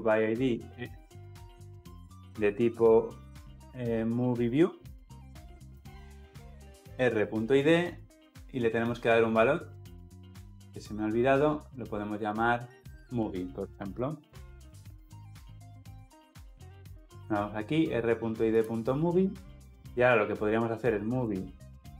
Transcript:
by ID de tipo MovieView r.id y le tenemos que dar un valor que se me ha olvidado, lo podemos llamar movie, por ejemplo. Vamos aquí, r.id.movie y ahora lo que podríamos hacer es movie